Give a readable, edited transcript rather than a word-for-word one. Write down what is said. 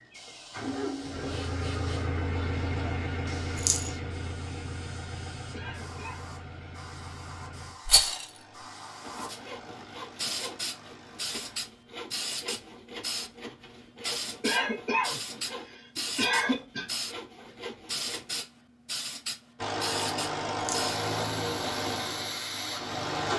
(no speech)